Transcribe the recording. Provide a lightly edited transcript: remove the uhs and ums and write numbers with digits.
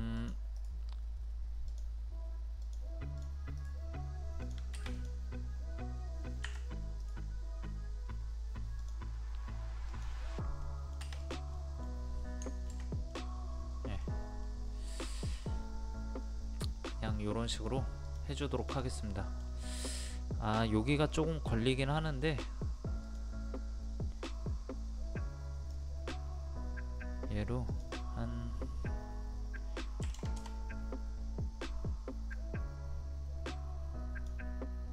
그냥 이런 식으로 해주도록 하겠습니다. 여기가 조금 걸리긴 하는데 얘로 한